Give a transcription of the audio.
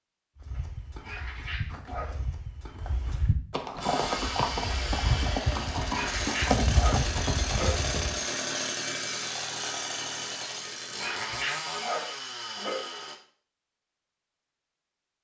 (no speech)